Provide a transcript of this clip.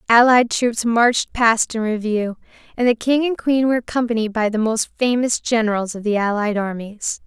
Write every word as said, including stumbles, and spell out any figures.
Allied troops marched past in review, and the king and queen were accompanied by the most famous generals of the Allied armies.